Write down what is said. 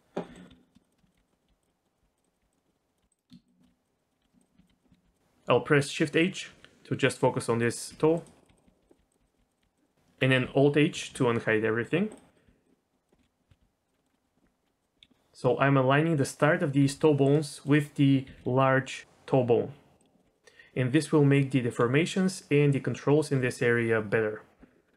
I'll press Shift H to just focus on this tool, and then Alt H to unhide everything. So I'm aligning the start of these toe bones with the large toe bone. And this will make the deformations and the controls in this area better.